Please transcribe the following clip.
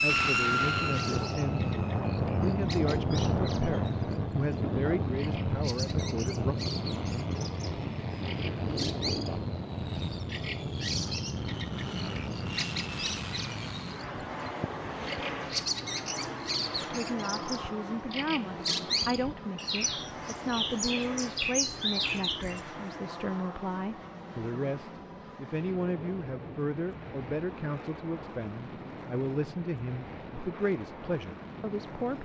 As for the religion of the Ten, we have the Archbishop of Paris, who has the very greatest power at the court of Rome. Taking off his shoes and pajamas. I don't mix it. It's not the brewer's place to mix nectar, was the stern reply. For the rest, if any one of you have further or better counsel to expound, I will listen to him with the greatest pleasure. Oh, this poor